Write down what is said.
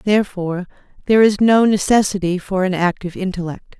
Therefore, there is no necessity for an active intellect.